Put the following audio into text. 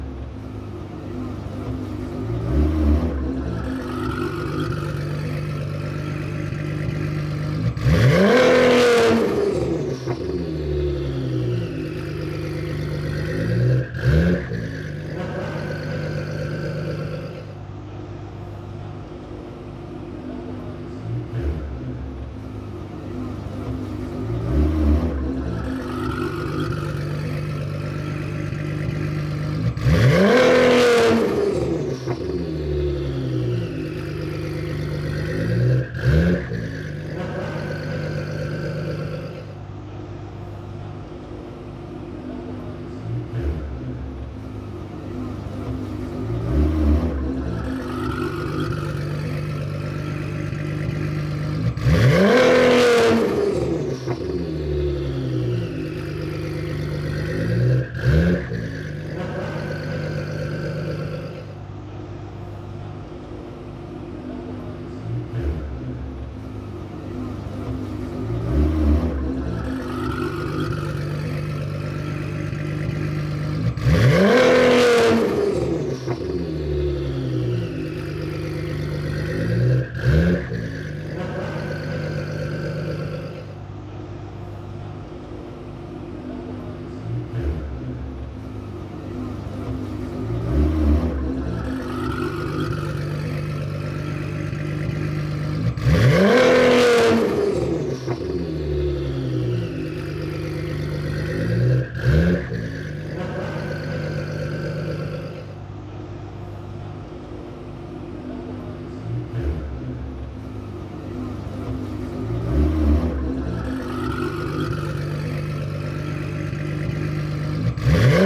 (no speech)